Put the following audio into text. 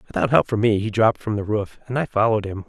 Without help from me, he dropped from the roof, and I followed him,